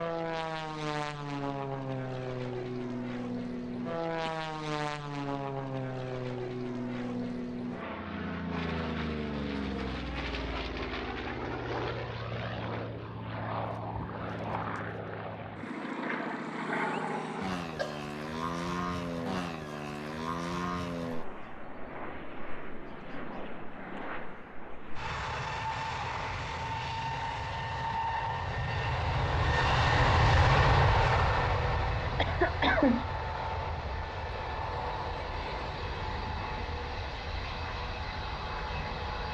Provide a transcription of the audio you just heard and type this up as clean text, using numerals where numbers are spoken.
(no speech)